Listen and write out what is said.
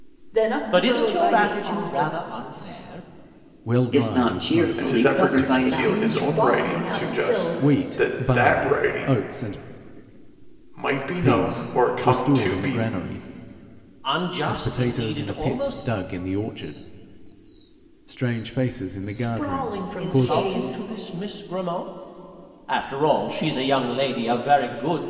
But isn't your attitude rather unfair? Well done. If not cheerfully, governed by his own writing suggests that writing oats and might be known or come to be granary. Unjust potatoes in a pit dug in the orchard. Strange faces in the garden. Insulting to this Miss Gramont? After all, she's a young lady of very good